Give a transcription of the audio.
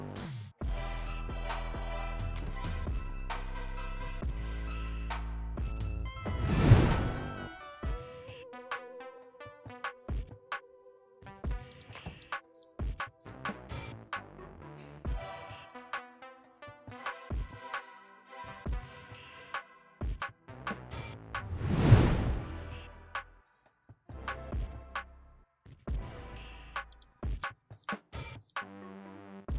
(no speech)